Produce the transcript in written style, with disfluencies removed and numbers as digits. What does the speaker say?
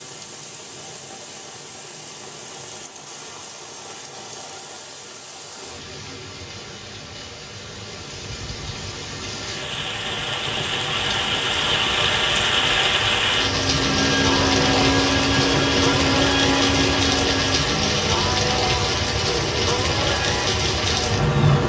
(no speech)